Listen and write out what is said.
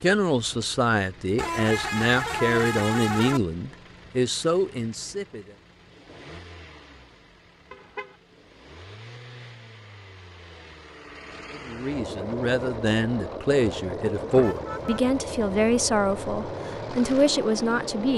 General society, as now carried on in England, is so insipid. Reason rather than the pleasure it affords. I began to feel very sorrowful, and to wish it was not to be.